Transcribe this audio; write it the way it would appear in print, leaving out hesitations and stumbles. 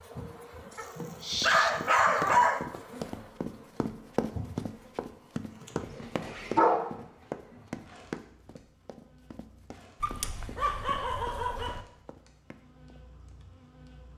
(no speech)